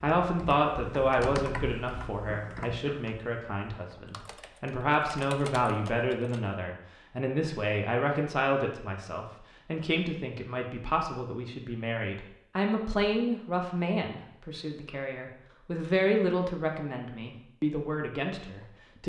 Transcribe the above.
I often thought that though I wasn't good enough for her, I should make her a kind husband, and perhaps know her value better than another, and in this way I reconciled it to myself, and came to think it might be possible that we should be married. I am a plain, rough man, pursued the carrier, with very little to recommend me. Be the word against her.